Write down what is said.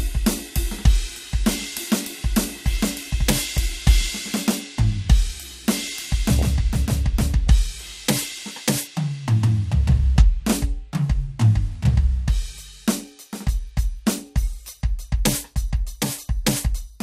(no speech)